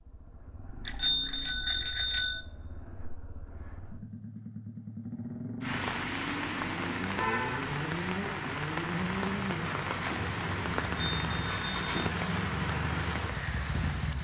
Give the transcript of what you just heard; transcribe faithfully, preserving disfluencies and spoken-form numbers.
(no speech)